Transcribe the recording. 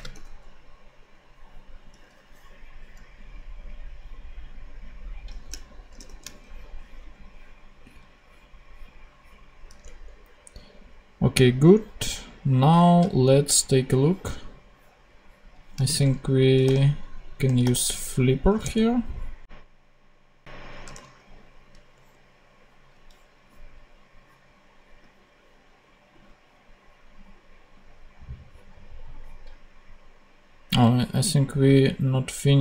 Okay, good. Now let's take a look. I think we can use Flipper here. Oh, I think we not finished.